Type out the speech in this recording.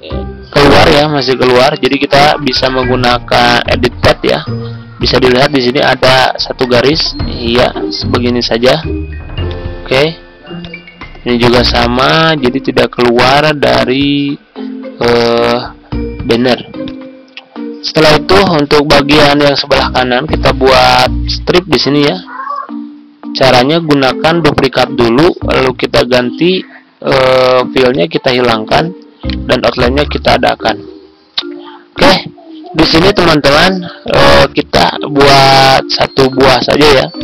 keluar ya, masih keluar. Jadi kita bisa menggunakan edit path ya. Bisa dilihat di sini ada satu garis, iya, sebegini saja. Oke. Ini juga sama, jadi tidak keluar dari banner. Setelah itu untuk bagian yang sebelah kanan kita buat strip di sini ya. Caranya gunakan duplikat dulu, lalu kita ganti fillnya, kita hilangkan, dan outline-nya kita adakan. Oke, di sini teman-teman kita buat satu buah saja ya.